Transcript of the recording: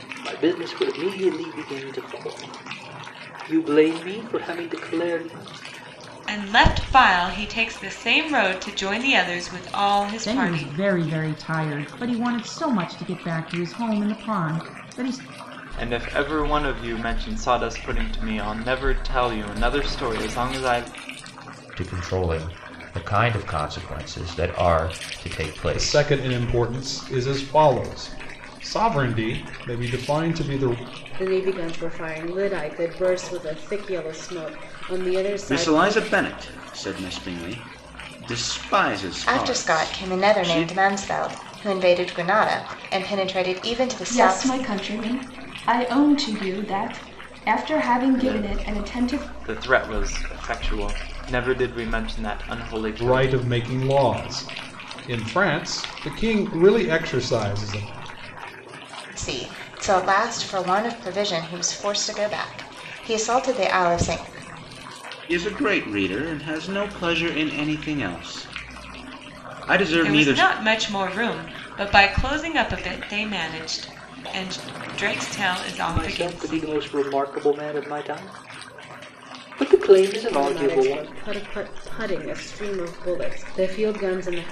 my business would immediately begin to fall. You blame me for having declared... And left File, he takes the same road to join the others with all his party. Benny was very, very tired, but he wanted so much to get back to his home in the pond that he... And if ever one of you mentions sawdust pudding to me, I'll never tell you another story as long as I... To controlling the kind of consequences that are to take place. The second in importance is as follows. Sovereignty may be defined to be the... The Navy guns were firing lyddite that burst with a thick yellow smoke. On the other side... Miss Eliza Bennett, said Miss Bingley, despises hearts. After Scott came another named Mansfeld, who invaded Granada and penetrated even to the south... Yes, my countrymen, I own to you that, after having given it an attentive... The threat was effectual. Never did we mention that unholy... Right of making laws. In France, the king really exercises it. See, till at last, for want of provision, he was forced to go back. He assaulted the Isle of St. He is a great reader and has no pleasure in anything else. I deserve neither... There was not much more room, but by closing up a bit, they managed. And Drake's tale is off again. To be the most remarkable man of my time. But the claim is an arguable one. Putting a stream of bullets. The field guns and the